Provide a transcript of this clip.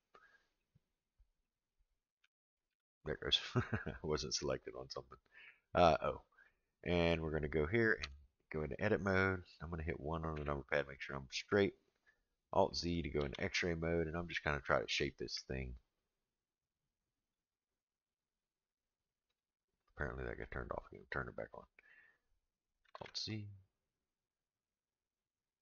There it goes. I wasn't selected on something. And we're going to go here and go into edit mode. I'm going to hit 1 on the number pad, make sure I'm straight. Alt Z to go into X-ray mode, and I'm just kind of trying to shape this thing. Apparently that got turned off again. Turn it back on. Alt Z.